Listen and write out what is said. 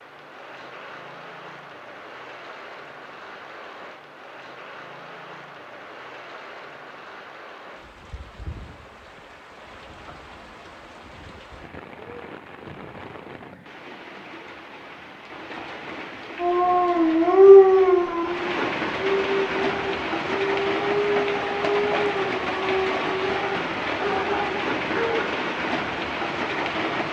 (no speech)